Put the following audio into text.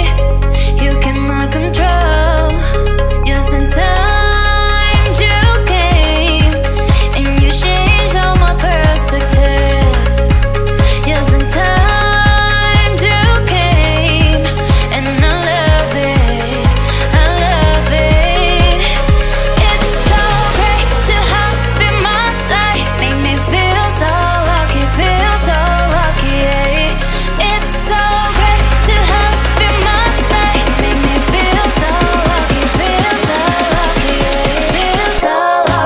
You cannot control. Just in time you came, and you changed all my perspective. Just in time you came, and I love it, I love it. It's so great to have you in my life. Make me feel so lucky, feel so lucky, yeah. It's so great to have you in my life. Make me feel so lucky, feel so lucky, yeah. Feel so lucky.